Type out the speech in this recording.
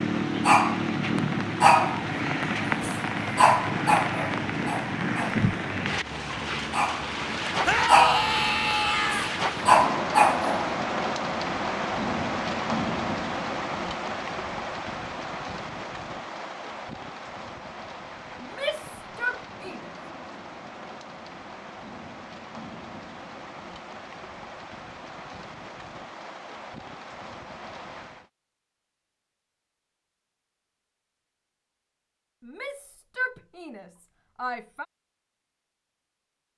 Mr. Penis, I found